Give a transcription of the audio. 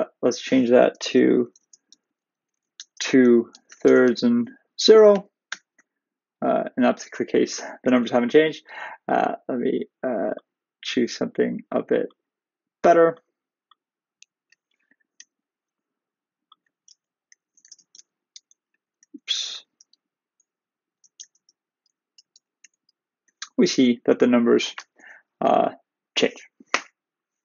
let's change that to 2/3 and 0. In that particular case, the numbers haven't changed. Let me choose something a bit better. Oops. We see that the numbers change.